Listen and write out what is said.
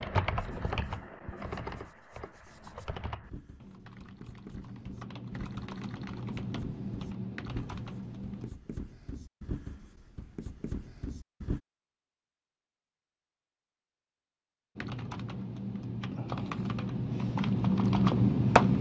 (no speech)